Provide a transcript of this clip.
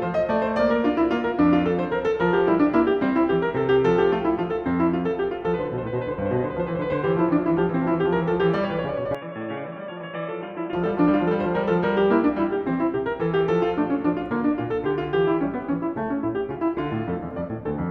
(no speech)